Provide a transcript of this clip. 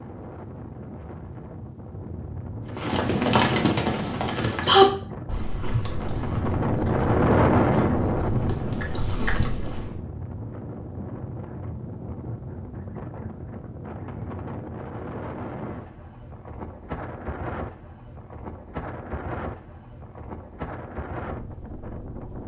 Pop!